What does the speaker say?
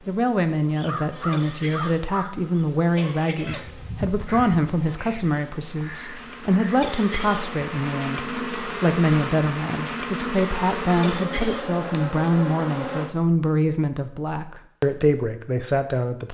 The railway mania of that famous year had attacked even the wary Wragge, had withdrawn him from his customary pursuits, and had left him prostrate in the end. Like many a better man, his crape hat band had put itself in brown mourning for its own bereavement of black. At daybreak they sat down at the